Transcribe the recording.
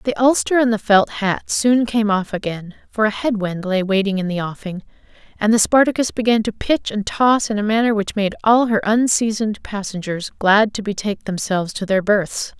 The ulster and the felt hat soon came off again, for a headwind lay waiting in the offing, and the Spartacus began to pitch and toss in a manner which made all her unseasoned passengers glad to betake themselves to their berths.